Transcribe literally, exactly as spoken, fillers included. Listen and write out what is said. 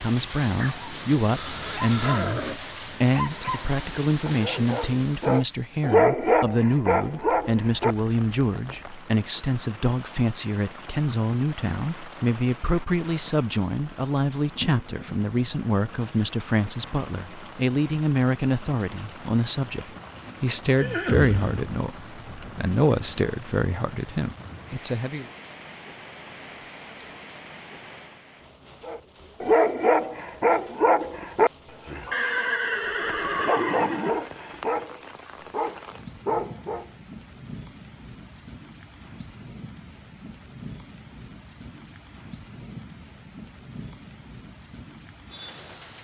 Thomas Brown, Youatt, and Brennan, and to the practical information obtained from Mister Heron of the New Road, and Mister William George, an extensive dog fancier at Kensal New Town, may be appropriately subjoined a lively chapter from the recent work of Mister Francis Butler, a leading American authority on the subject. He stared very hard at Noah, and Noah stared very hard at him. It's a heavy...